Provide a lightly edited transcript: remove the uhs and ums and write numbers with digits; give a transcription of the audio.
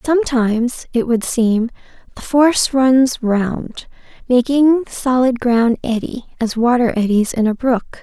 Sometimes, it would seem, the force runs round, making solid ground eddy as water eddies in a brook.